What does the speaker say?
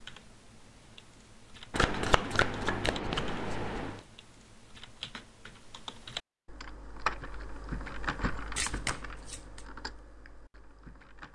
(no speech)